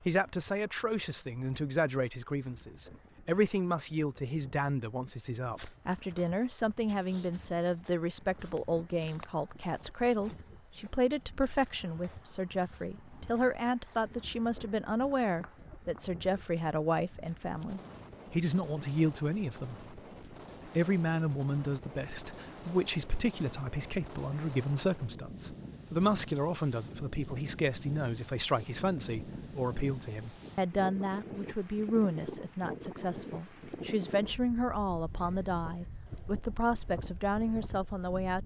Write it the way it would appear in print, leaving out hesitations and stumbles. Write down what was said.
He's apt to say atrocious things and to exaggerate his grievances. Everything must yield to his dander once it is up. After dinner, something having been said of the respectable old game called Cat's Cradle, she played it to perfection with Sir Geoffrey, till her aunt thought that she must have been unaware that Sir Geoffrey had a wife and family. He does not want to yield to any of them. Every man and woman does the best, of which his particular type is capable under a given circumstance. The muscular often does it for the people he scarcely knows if they strike his fancy or appeal to him. Had done that which would be ruinous if not successful. She was venturing her all upon the die, with the prospects of drowning herself on the way out